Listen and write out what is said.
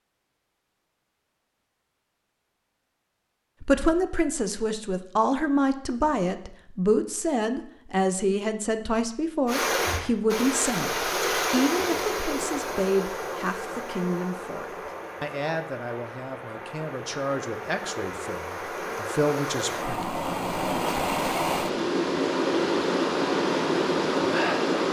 But when the princess wished with all her might to buy it, Boots said, as he had said twice before, he wouldn't sell it, even if the princess paid half the kingdom for it. I add that I will have my camera charged with X-ray film, a film which is...